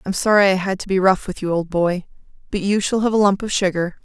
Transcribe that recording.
I'm sorry I had to be rough with you, old boy, but you shall have a lump of sugar.